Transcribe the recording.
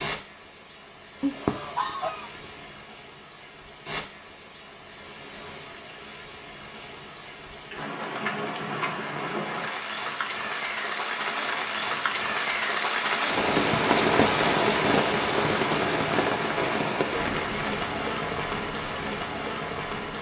(no speech)